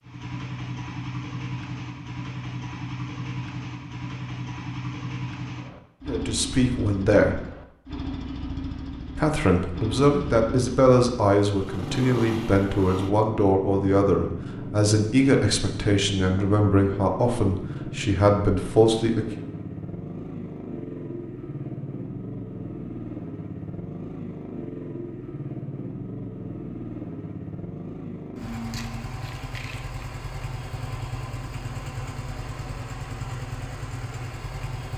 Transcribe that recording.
To speak went there. Catherine observed that Isabella's eyes were continually bent towards one door or the other, as in eager expectation, and remembering how often she had been falsely accused.